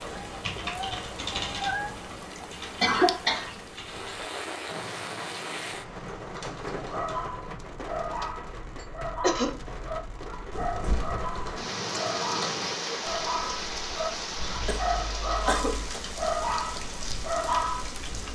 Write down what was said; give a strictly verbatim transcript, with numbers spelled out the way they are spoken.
(no speech)